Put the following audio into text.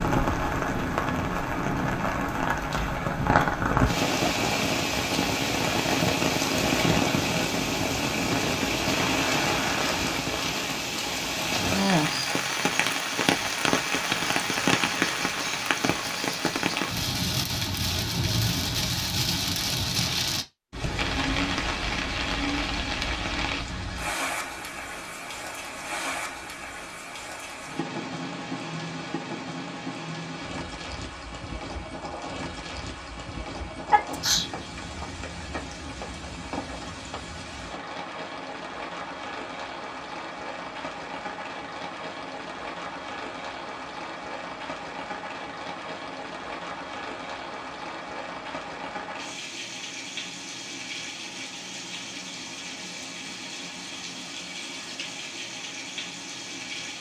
(no speech)